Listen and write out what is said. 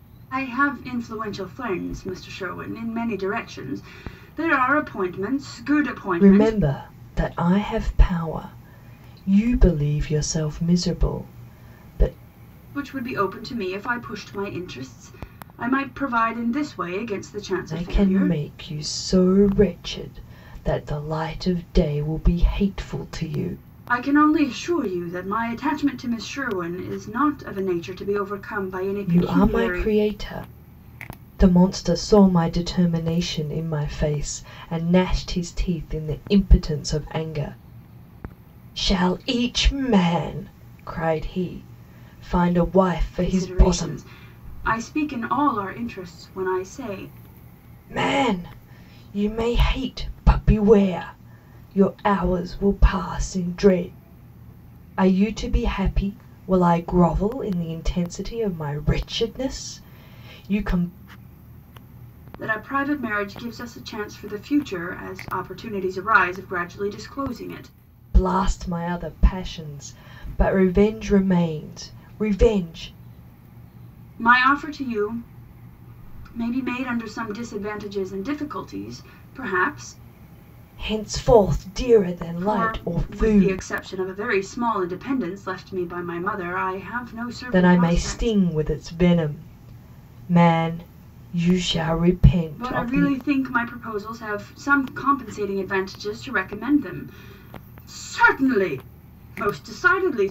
I have influential friends, Mr. Sherwin, in many directions. There are appointments, good appointments. Remember that I have power. You believe yourself miserable, but... Which would be open to me if I pushed my interests. I might provide in this way against the chance of failure. I can make you so wretched that the light of day will be hateful to you. I can only assure you that my attachment to Miss Sherwin is not of a nature to be overcome by any peculiar... You are my creator. The monster saw my determination in my face and gnashed his teeth in the impotence of anger. "Shall each man," cried he, "find a wife for his bosom?" I speak in all our interests when I say, "Man, you may hate, but beware. Your hours will pass in dread. Are you to be happy while I grovel in the intensity of my wretchedness? You that a private marriage gives us a chance for the future, as opportunities arise, of gradually disclosing it. Blast my other passions, but revenge remains. Revenge. My offer to you may be made under some disadvantages and difficulties, perhaps. Henceforth dearer than light or food. With the exception of a very small independence left me by my mother, I have no certain Then I may sting with its venom. Man, you shall repent. But I really think my proposals have some compensating advantages to recommend them. Certainly! Most decidedly,